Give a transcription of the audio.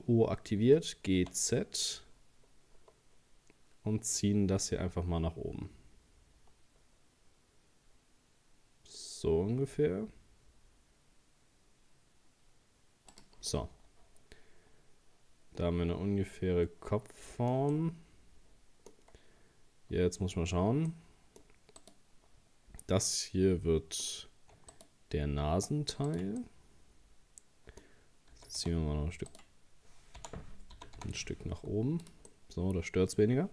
O aktiviert, GZ und ziehen das hier einfach mal nach oben. So ungefähr. So. Da haben wir eine ungefähre Kopfform. Jetzt muss ich mal schauen. Das hier wird der Nasenteil. Jetzt ziehen wir mal noch ein Stück nach oben. So, da stört es weniger.